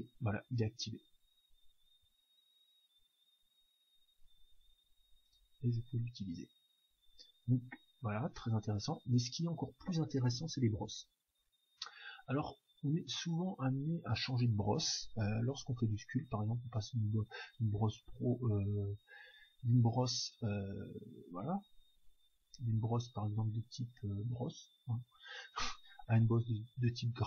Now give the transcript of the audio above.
Voilà, il est activé. Et je peux l'utiliser. Donc voilà, très intéressant. Mais ce qui est encore plus intéressant, c'est les brosses. Alors, on est souvent amené à changer de brosse lorsqu'on fait du sculpt. Par exemple, on passe d'une brosse pro, d'une brosse, voilà, d'une brosse par exemple de type brosse, hein, à une brosse de type